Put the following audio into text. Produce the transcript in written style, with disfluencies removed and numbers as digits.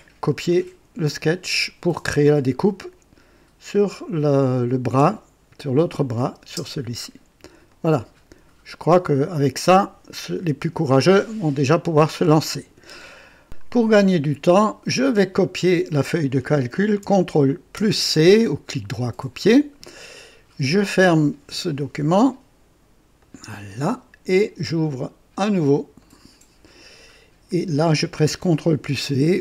copier le sketch pour créer la découpe sur le bras, sur l'autre bras, sur celui-ci. Voilà, je crois qu'avec ça, les plus courageux vont déjà pouvoir se lancer. Pour gagner du temps, je vais copier la feuille de calcul, CTRL plus C ou clic droit copier. Je ferme ce document, voilà, et j'ouvre à nouveau. Et là, je presse CTRL plus C